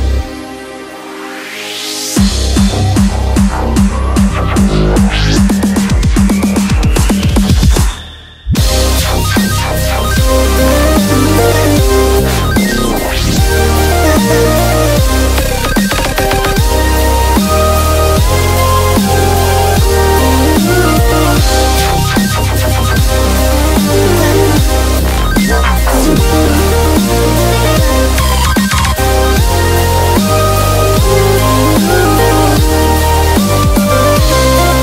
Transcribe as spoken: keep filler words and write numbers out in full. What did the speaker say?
(no speech)